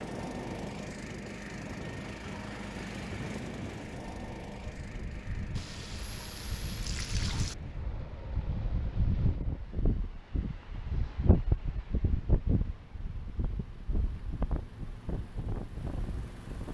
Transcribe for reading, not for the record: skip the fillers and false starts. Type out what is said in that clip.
(no speech)